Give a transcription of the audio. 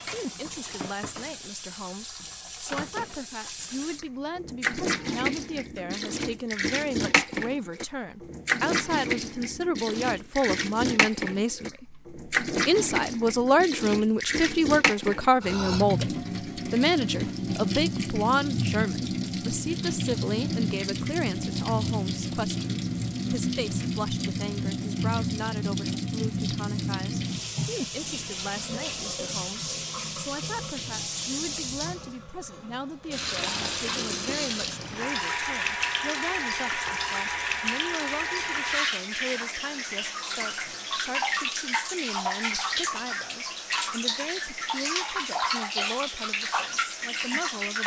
seemed interested last night, Mr. Holmes, so I thought perhaps you would be glad to be present now that the affair has taken a very much graver turn." Outside was a considerable yard full of monumental masonry. Inside was a large room in which 50 workers were carving or molding. The manager, a big blond German, received us civilly and gave a clear answer to all Holmes' questions. His face flushed with anger, his brows knotted over his blue Teutonic eyes. "You seemed interested last night, Mr. Holmes, so I thought perhaps you would be glad to be present now that the affair has taken a very much graver turn. You'll dine with us, Leffler, and then you are welcome to the sofa until it is time for us to start. Sharp-cheeked and simian man with thick eyebrows, and a very peculiar projection of the lower part of the face, like the muzzle of a